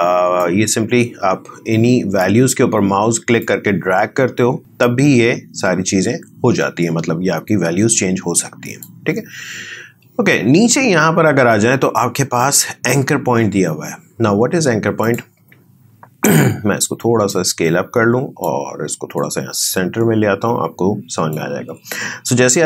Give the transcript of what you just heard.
ये सिंपली आप इन्हीं वैल्यूज़ के ऊपर माउस क्लिक करके ड्रैग करते हो तब भी ये सारी चीज़ें हो जाती हैं, मतलब ये आपकी वैल्यूज़ चेंज हो सकती हैं। ठीक है, ओके, नीचे यहाँ पर अगर आ जाए तो आपके पास एंकर पॉइंट दिया हुआ है। Now what is anchor point? मैं इसको थोड़ा सा स्केल अप कर लूँ और इसको थोड़ा सा यहाँ सेंटर में ले आता हूँ, आपको समझ में आ जाएगा। सो जैसे